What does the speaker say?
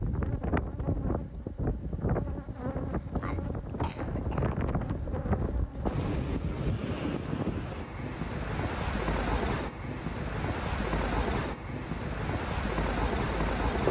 (no speech)